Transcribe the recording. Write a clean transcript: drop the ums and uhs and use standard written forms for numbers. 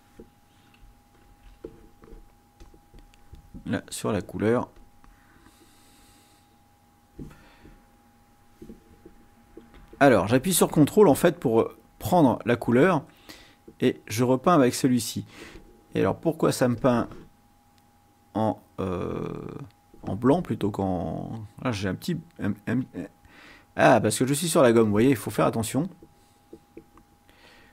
Là, sur la couleur. Alors, j'appuie sur CTRL en fait pour prendre la couleur et je repeins avec celui-ci. Et alors, pourquoi ça me peint en blanc plutôt qu'en... Là, j'ai un petit... Ah, parce que je suis sur la gomme, vous voyez, il faut faire attention.